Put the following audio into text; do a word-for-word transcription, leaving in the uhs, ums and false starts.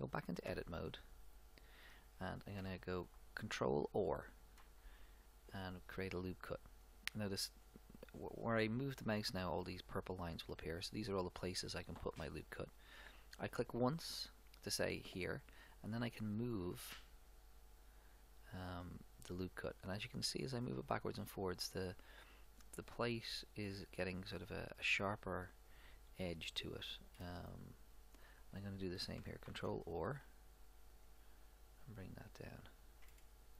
Go back into edit mode, and I'm going to go Control or and create a loop cut. Notice where I move the mouse now, all these purple lines will appear. So these are all the places I can put my loop cut. I click once to say here, and then I can move um, the loop cut. And as you can see, as I move it backwards and forwards, the the plate is getting sort of a, a sharper edge to it. Um, I'm going to do the same here. Control or and bring that down.